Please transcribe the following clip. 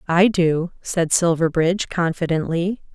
"I do," said Silverbridge confidently.